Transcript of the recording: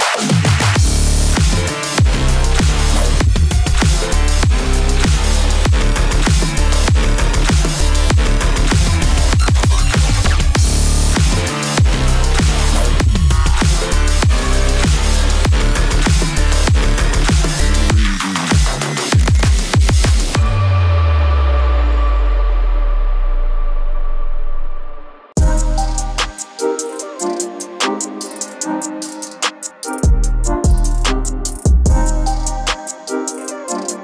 (no speech)